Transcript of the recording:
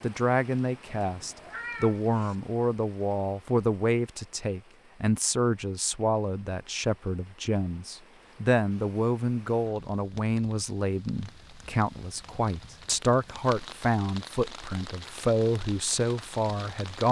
the dragon they cast, the worm o'er the wall for the wave to take, and surges swallowed that shepherd of gems. Then the woven gold on a wain was laden, countless quite. Stark heart found footprint of foe who so far had gone.